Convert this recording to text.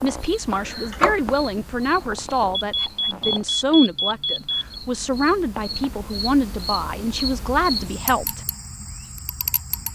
Miss Peasemarsh was very willing, for now her stall, that had been so neglected, was surrounded by people who wanted to buy, and she was glad to be helped.